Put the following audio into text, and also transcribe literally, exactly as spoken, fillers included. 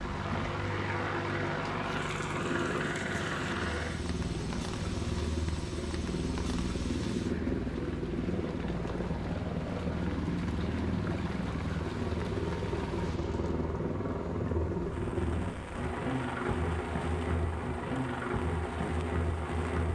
(no speech)